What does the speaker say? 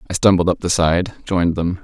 I stumbled up the side, joined them.